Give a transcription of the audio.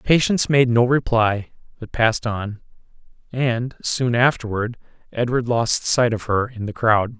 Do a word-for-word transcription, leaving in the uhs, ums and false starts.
Patience made no reply, but passed on, and, soon afterward, Edward lost sight of her in the crowd.